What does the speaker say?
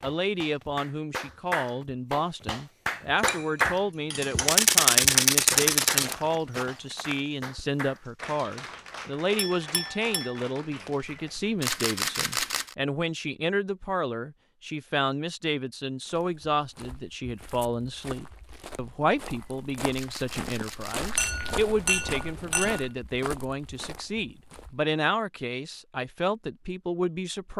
A lady upon whom she called in Boston afterward told me that at one time when Miss Davidson called her to see and send up her card, the lady was detained a little before she could see Miss Davidson, and when she entered the parlor, she found Miss Davidson so exhausted that she had fallen asleep. Of white people beginning such an enterprise, it would be taken for granted that they were going to succeed. But in our case, I felt that people would be surprised